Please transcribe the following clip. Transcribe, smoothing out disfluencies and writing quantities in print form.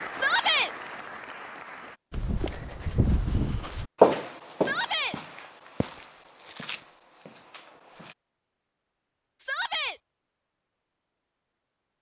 Stop it! Stop it! Stop it!